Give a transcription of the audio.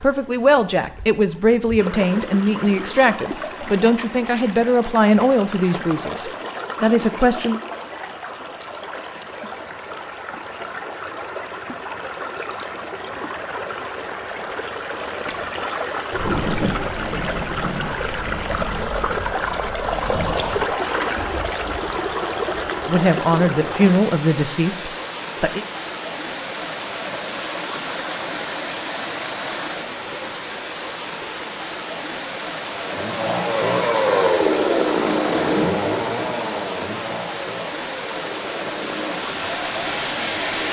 "Perfectly well, Jack. It was bravely obtained and neatly extracted. But don't you think I had better apply an oil to these bruises?" "That is a question..." "Would have honored the funeral of the deceased, but